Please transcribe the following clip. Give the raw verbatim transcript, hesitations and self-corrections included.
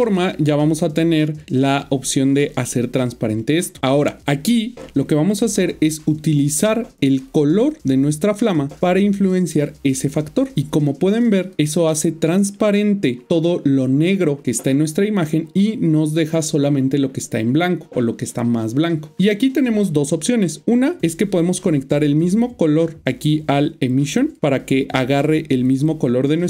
forma ya vamos a tener la opción de hacer transparente esto. Ahora, aquí lo que vamos a hacer es utilizar el color de nuestra flama para influenciar ese factor. Y como pueden ver, eso hace transparente todo lo negro que está en nuestra imagen y nos deja solamente lo que está en blanco o lo que está más blanco. Y aquí tenemos dos opciones. Una es que podemos conectar el mismo color aquí al emission para que agarre el mismo color de nuestra